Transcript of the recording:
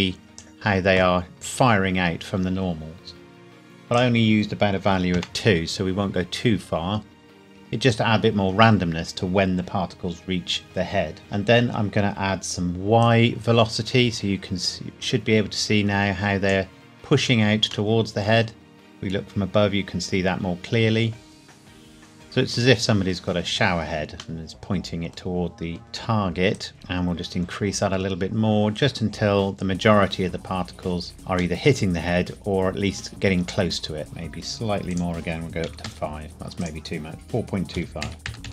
how they are firing out from the normals. But I only used about a value of 2, so we won't go too far. It just adds a bit more randomness to when the particles reach the head. And then I'm going to add some Y velocity, so you should be able to see now how they're pushing out towards the head. If we look from above, you can see that more clearly. So it's as if somebody's got a shower head and is pointing it toward the target, and we'll just increase that a little bit more just until the majority of the particles are either hitting the head or at least getting close to it. Maybe slightly more again, we'll go up to 5. That's maybe too much, 4.25.